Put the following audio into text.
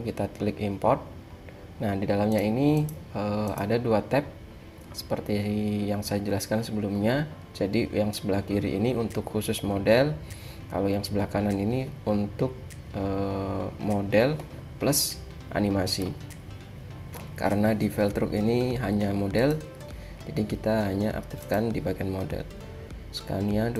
Kita klik import. Nah, di dalamnya ini ada 2 tab seperti yang saya jelaskan sebelumnya. Jadi yang sebelah kiri ini untuk khusus model, kalau yang sebelah kanan ini untuk model plus animasi. Karena di file truk ini hanya model, jadi kita hanya aktifkan di bagian model. Scania